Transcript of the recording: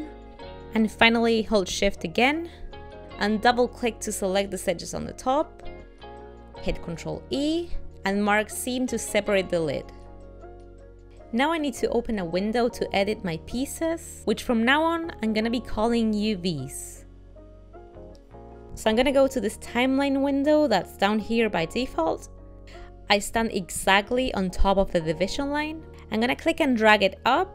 And finally hold Shift again and double click to select the edges on the top. Hit Ctrl E and mark seam to separate the lid. Now I need to open a window to edit my pieces, which from now on I'm gonna be calling UVs. So I'm gonna go to this timeline window that's down here by default. I stand exactly on top of the division line. I'm gonna click and drag it up